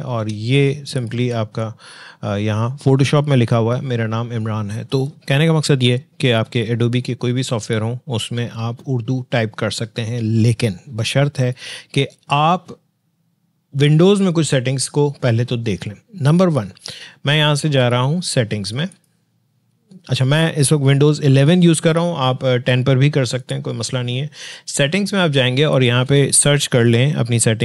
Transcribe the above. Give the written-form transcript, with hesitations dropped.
और ये सिंपली आपका यहाँ फ़ोटोशॉप में लिखा हुआ है, मेरा नाम इमरान है। तो कहने का मकसद ये कि आपके एडोबी के कोई भी सॉफ्टवेयर हो उसमें आप उर्दू टाइप कर सकते हैं, लेकिन बशर्त है कि आप विंडोज़ में कुछ सेटिंग्स को पहले तो देख लें। नंबर 1, मैं यहाँ से जा रहा हूँ सेटिंग्स में। अच्छा, मैं इस वक्त विंडोज़ 11 यूज़ कर रहा हूँ, आप 10 पर भी कर सकते हैं, कोई मसला नहीं है। सेटिंग्स में आप जाएंगे और यहाँ पे सर्च कर लें अपनी सेटिंग